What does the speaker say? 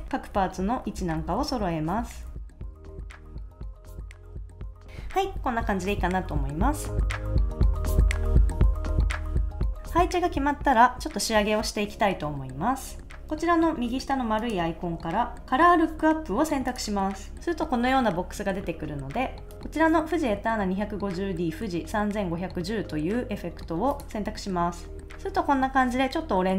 各パーツの位置なんかを揃えます。はい、こんな感じでいいかなと思います。配置が決まったらちょっと仕上げをしていきたいと思います。こちらの右下の丸いアイコンからカラールックアップを選択します。するとこのようなボックスが出てくるので、こちらの富士エターナ 250D 富士3510というエフェクトを選択します。するとこんな感じでちょっとオレン